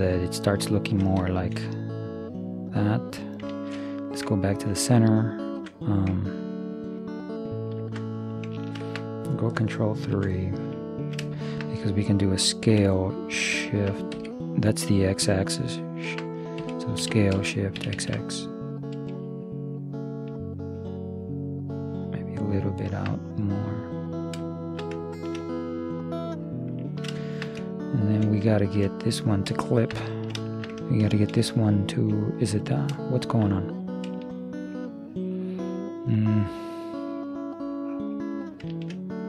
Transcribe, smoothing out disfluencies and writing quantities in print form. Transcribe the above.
It starts looking more like that. Let's go back to the center. Go Control 3 because we can do a scale shift. That's the x-axis. So scale shift XX. Maybe a little bit out more. And then we got to get this one to clip. We got to get this one to, is it, what's going on?